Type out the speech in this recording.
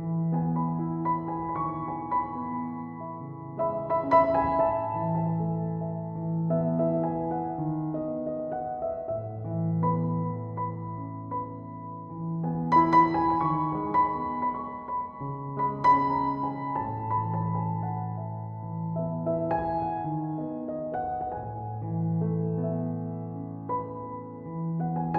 (no speech)